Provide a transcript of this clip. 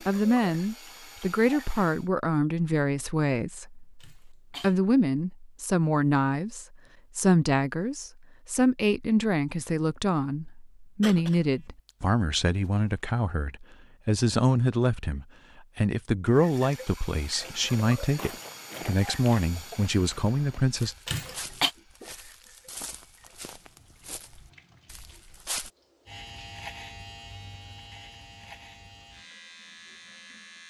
Of the men, the greater part were armed in various ways. Of the women, some wore knives, some daggers, some ate and drank as they looked on, many knitted. Farmer said he wanted a cowherd, as his own had left him, and if the girl liked the place, she might take it. The next morning, when she was combing the princess...